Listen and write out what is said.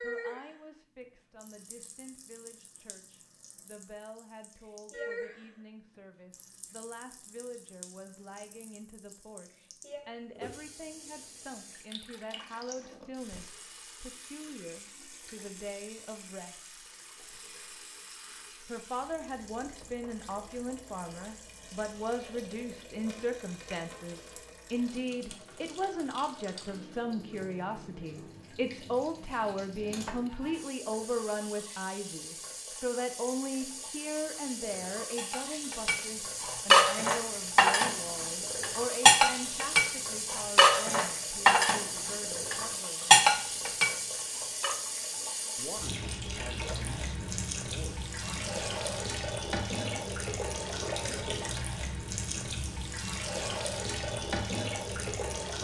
Her eye was fixed on the distant village church. The bell had tolled for the evening service. The last villager was lagging into the porch, and everything had sunk into that hallowed stillness peculiar to the day of rest. Her father had once been an opulent farmer, but was reduced in circumstances. Indeed, it was an object of some curiosity, its old tower being completely overrun with ivy, so that only here and there a budding buttress, an angle of grey walls, or a fantastically carved ornament to its verdant covering.